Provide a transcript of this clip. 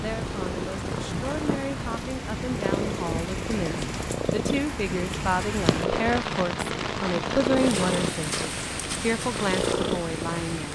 Thereupon the most extraordinary hopping up and down the hall was commenced, the two figures bobbing like a pair of corks on a quivering water surface, fearful glances of the boy lying there.